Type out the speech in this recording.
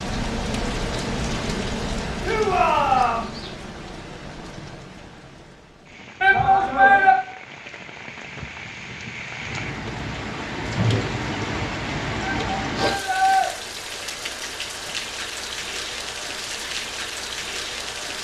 (no speech)